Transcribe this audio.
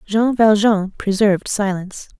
Jean Valjean preserved silence.